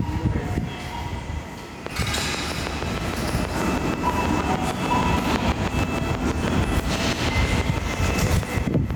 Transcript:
(no speech)